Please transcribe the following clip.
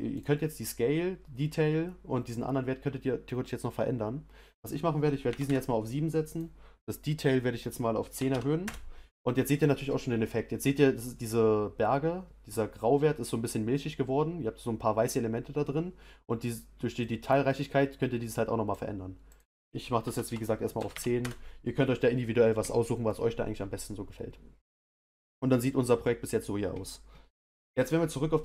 Ihr könnt jetzt die Scale, Detail und diesen anderen Wert könntet ihr theoretisch jetzt noch verändern. Was ich machen werde, ich werde diesen jetzt mal auf 7 setzen. Das Detail werde ich jetzt mal auf 10 erhöhen. Und jetzt seht ihr natürlich auch schon den Effekt. Jetzt seht ihr, diese Berge, dieser Grauwert ist so ein bisschen milchig geworden. Ihr habt so ein paar weiße Elemente da drin. Und durch die Detailreichigkeit könnt ihr dieses halt auch nochmal verändern. Ich mache das jetzt, wie gesagt, erstmal auf 10. Ihr könnt euch da individuell was aussuchen, was euch da eigentlich am besten so gefällt. Und dann sieht unser Projekt bis jetzt so hier aus. Jetzt, wenn wir zurück auf